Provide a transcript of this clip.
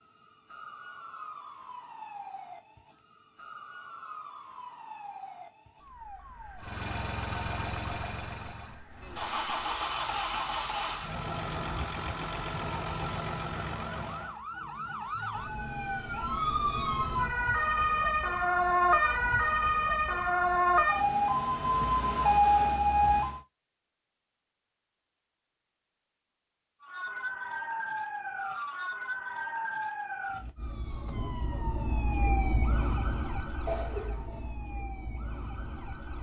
(no speech)